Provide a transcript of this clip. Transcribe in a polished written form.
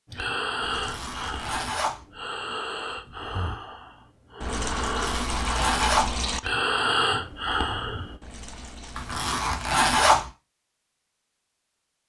(no speech)